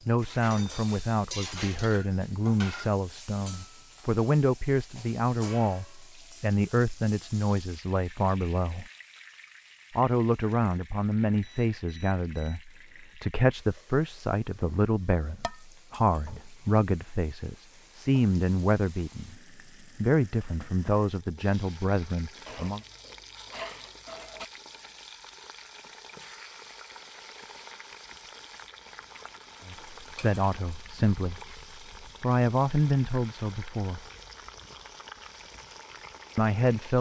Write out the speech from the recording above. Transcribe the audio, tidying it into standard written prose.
No sound from without was to be heard in that gloomy cell of stone, for the window pierced the outer wall, and the earth and its noises lay far below. Otto looked around upon the many faces gathered there, to catch the first sight of the little Baron. Hard, rugged faces, seamed and weather-beaten, very different from those of the gentle brethren among. Said Otto, simply, for I have often been told so before. My head filled